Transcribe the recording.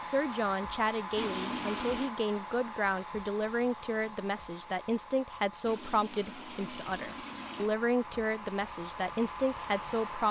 Sir John chatted gaily until he gained good ground for delivering to her the message that instinct had so prompted him to utter.